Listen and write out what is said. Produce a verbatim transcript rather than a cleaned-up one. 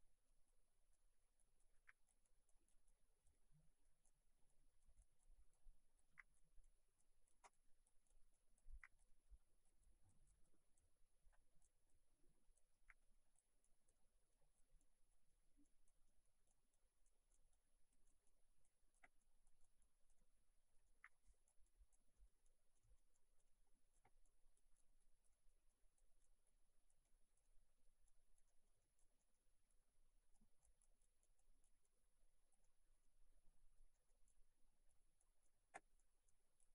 (no speech)